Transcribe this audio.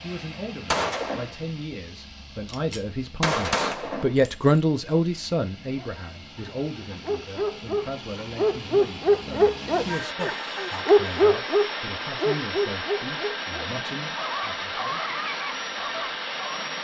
He was an older man by 10 years than either of his partners. But yet Grundle's eldest son, Abraham, was older than Uther when Crasweller laid his body to the he expects, for the fattening of both beef and mutton